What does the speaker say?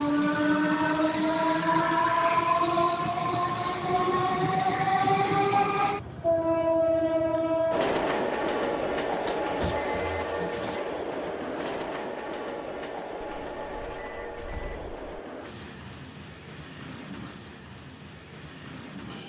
(no speech)